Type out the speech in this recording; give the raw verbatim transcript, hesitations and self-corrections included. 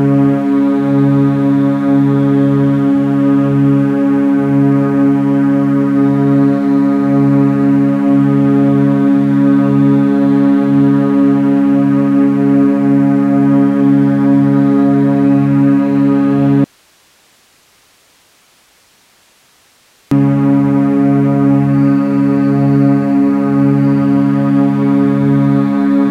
(no speech)